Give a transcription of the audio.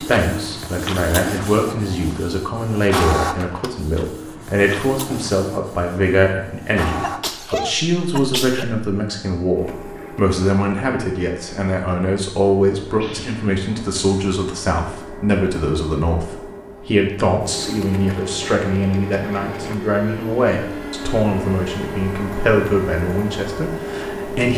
Thanks, like a man, had worked in his youth as a common labourer in a cotton mill, and had forced himself up by vigour and energy. But Shields was a veteran of the Mexican War. Most of them were inhabited yet, and their owners always brought information to the soldiers of the South, never to those of the North. He had thoughts, even he of striking the enemy that night and driving him away, torn with emotion at being compelled to abandon Winchester, and